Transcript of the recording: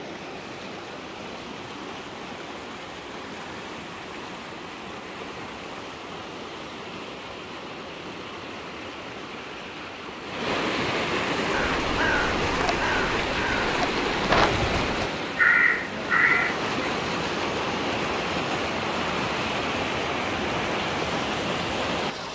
(no speech)